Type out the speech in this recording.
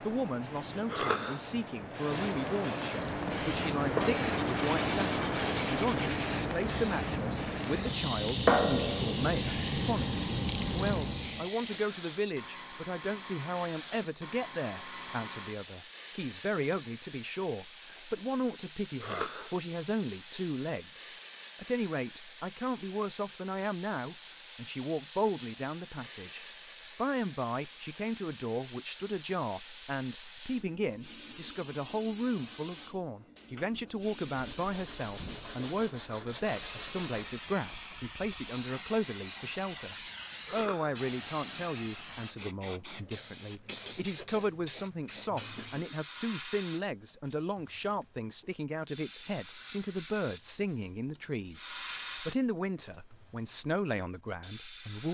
The woman lost no time in seeking for a roomy walnut shell, which she lined thickly with white satin, and on it placed the mattress, with the child, whom she called Maya, upon it. "Well, I want to go to the village, but I don't see how I am ever to get there," answered the other. "He's very ugly, to be sure, but one ought to pity her, for she has only 2 legs. At any rate, I can't be worse off than I am now," and she walked boldly down the passage. By and by she came to a door which stood ajar, and, peeping in, discovered a whole room full of corn. She ventured to walk about by herself, and wove herself a bed of some blades of grass, and placed it under a clover leaf for shelter. "Oh, I really can't tell you," answered the mole indifferently. "It is covered with something soft, and it has 2 thin legs and a long sharp thing sticking out of its head. Think of the birds singing in the trees." But in the winter, when snow lay on the ground and